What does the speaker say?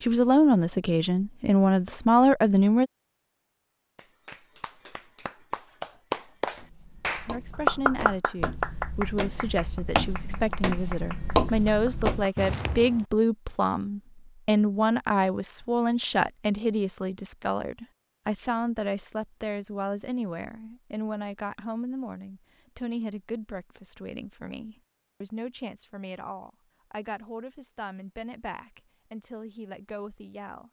She was alone on this occasion, in one of the smaller of the numerous. Her expression and attitude, which would have suggested that she was expecting a visitor. My nose looked like a big blue plum, and one eye was swollen shut and hideously discolored. I found that I slept there as well as anywhere, and when I got home in the morning, Tony had a good breakfast waiting for me. There was no chance for me at all. I got hold of his thumb and bent it back until he let go with a yell.